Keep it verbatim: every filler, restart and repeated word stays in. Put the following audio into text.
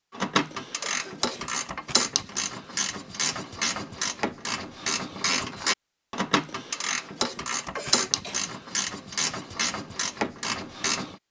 (no speech)